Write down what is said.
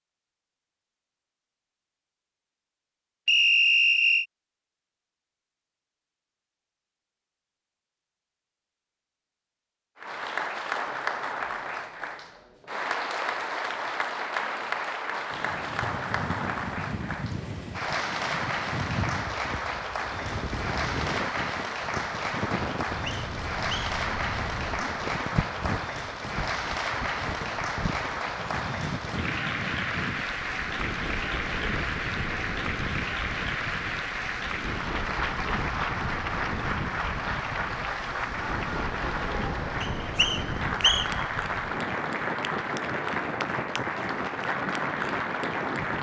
(no speech)